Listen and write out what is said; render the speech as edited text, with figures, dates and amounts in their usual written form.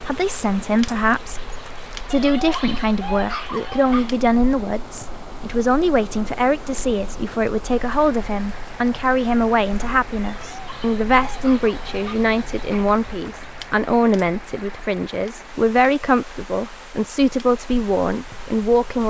Had they sent him, perhaps, to do a different kind of work that could only be done in the woods? It was only waiting for Eric to see it before it would take a hold of him and carry him away into happiness. The vest and breeches, united in one piece and ornamented with fringes, were very comfortable and suitable to be worn in walking